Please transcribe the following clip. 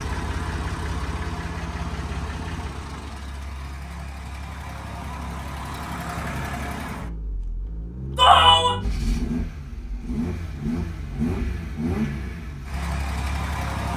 (no speech)